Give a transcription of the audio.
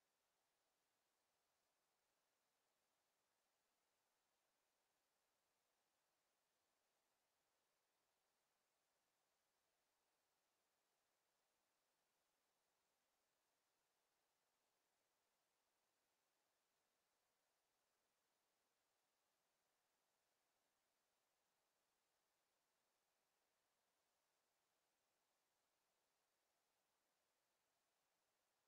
(no speech)